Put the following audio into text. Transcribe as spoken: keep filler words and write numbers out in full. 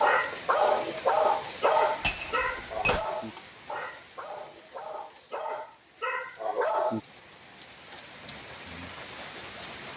Mm, mm.